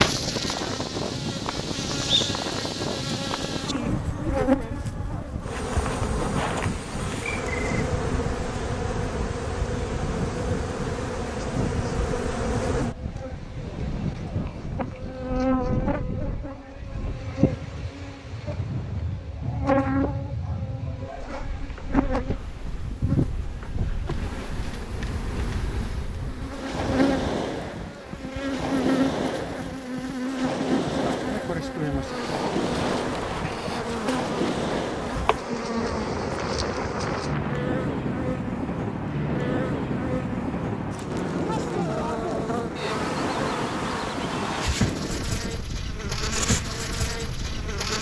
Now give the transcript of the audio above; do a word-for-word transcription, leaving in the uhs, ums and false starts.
(no speech)